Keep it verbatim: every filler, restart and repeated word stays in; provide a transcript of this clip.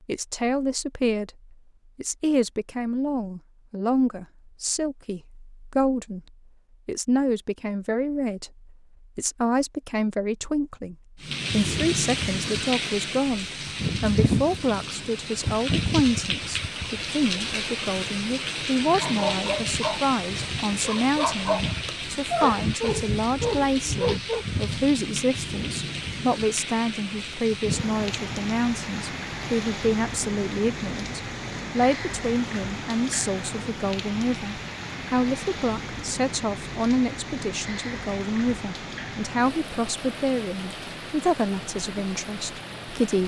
Its tail disappeared. Its ears became long, longer, silky, golden. Its nose became very red. Its eyes became very twinkling. In three seconds the dog was gone, and before Gluck stood his old acquaintance, the king of the Golden River. He was moreover surprised, on surmounting them, to find that a large glacier, of whose existence, notwithstanding his previous knowledge of the mountains, he had been absolutely ignorant, lay between him and the source of the Golden River. How little Gluck had set off on an expedition to the Golden River, and how he prospered therein, with other matters of interest. Kiddie